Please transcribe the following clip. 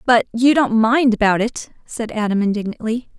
"But you don't mind about it," said Adam indignantly.